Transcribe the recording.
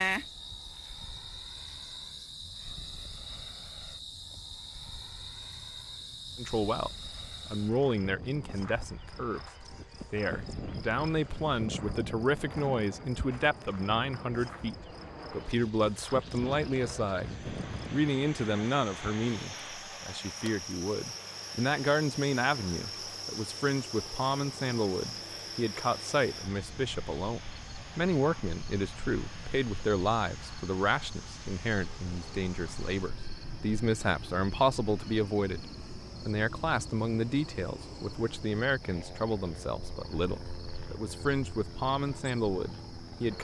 Control well. Unrolling their incandescent curves. There, down they plunged with a terrific noise into a depth of 900 feet. But Peter Blood swept them lightly aside, reading into them none of her meaning, as she feared he would. In that garden's main avenue, that was fringed with palm and sandalwood, he had caught sight of Miss Bishop alone. Many workmen, it is true, paid with their lives for the rashness inherent in these dangerous labors. These mishaps are impossible to be avoided, and they are classed among the details with which the Americans trouble themselves but little. That was fringed with palm and sandalwood, he had